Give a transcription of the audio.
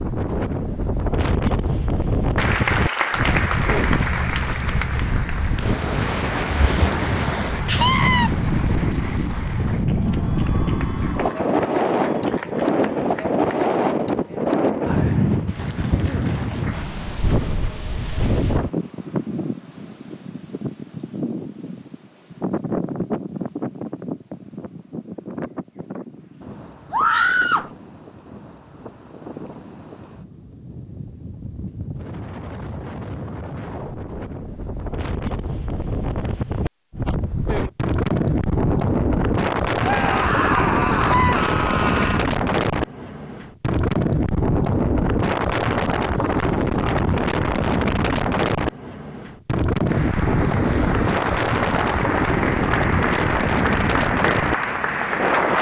(no speech)